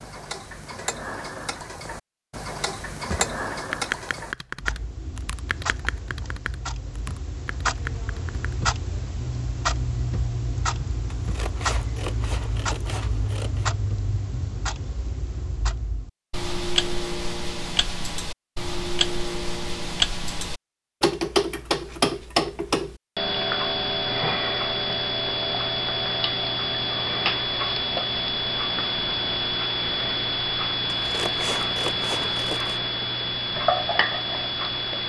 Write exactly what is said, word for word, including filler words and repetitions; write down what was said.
(no speech)